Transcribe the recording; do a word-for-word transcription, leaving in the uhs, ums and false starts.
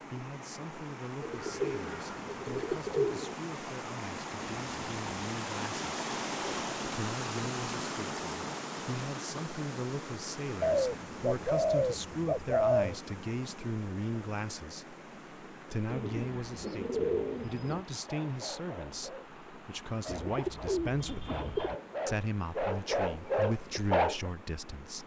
He had something of the look of sailors who are accustomed to screw up their eyes to glimpse through marine glasses. Bernard Young was a statesman. He had something of the look of sailors who are accustomed to screw up their eyes to gaze through marine glasses. Thénardier was a statesman who did not disdain his servants, which caused his wife to dispense with them, set him up on a tree, and withdrew a short distance.